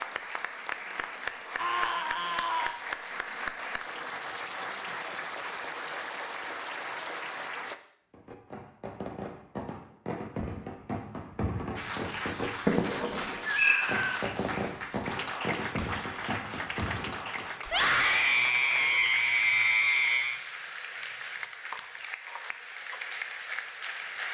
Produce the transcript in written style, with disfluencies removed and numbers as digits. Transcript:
(no speech)